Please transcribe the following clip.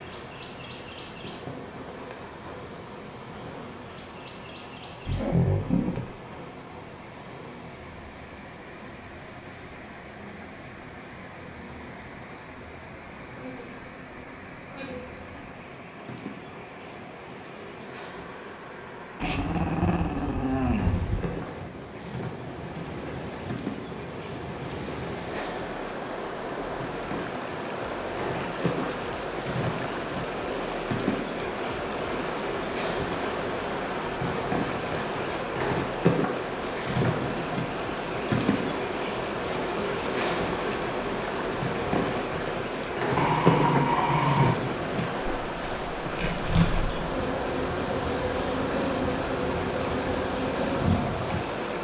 (no speech)